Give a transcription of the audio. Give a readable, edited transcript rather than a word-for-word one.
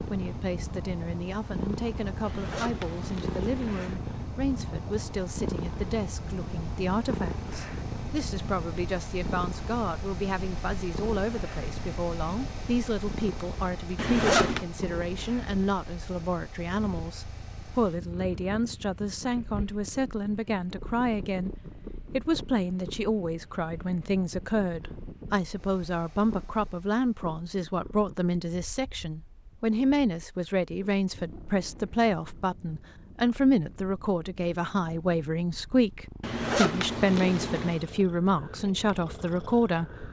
When he had placed the dinner in the oven and taken a couple of eyeballs into the living room, Rainsford was still sitting at the desk looking at the artifacts. "This is probably just the advance guard. We'll be having fuzzies all over the place before long. These little people are to be treated with consideration and not as laboratory animals." Poor little Lady Anstruthers sank onto a settle and began to cry again. It was plain that she always cried when things occurred. "I suppose our bumper crop of land prawns is what brought them into this section." When Jimenez was ready, Rainsford pressed the play-off button, and for a minute the recorder gave a high, wavering squeak. Finished, Ben Rainsford made a few remarks and shut off the recorder.